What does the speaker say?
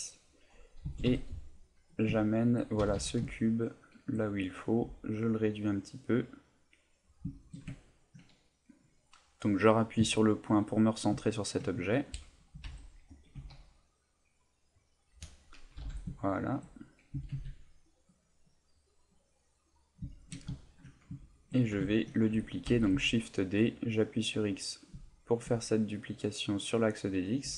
Et j'amène voilà, ce cube là où il faut, je le réduis un petit peu. Donc je rappuie sur le point pour me recentrer sur cet objet. Voilà. Et je vais le dupliquer, donc Shift D, j'appuie sur X pour faire cette duplication sur l'axe des X.